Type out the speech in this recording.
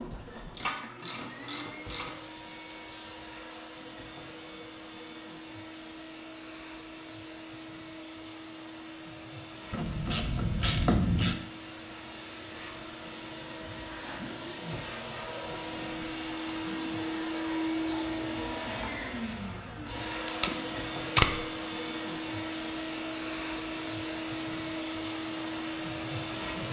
(no speech)